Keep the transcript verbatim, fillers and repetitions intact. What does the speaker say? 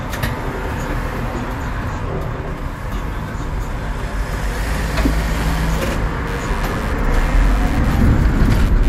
(no speech)